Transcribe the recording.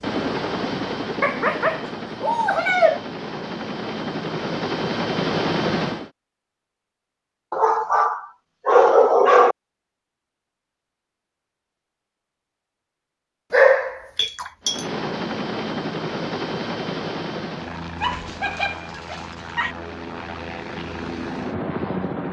(no speech)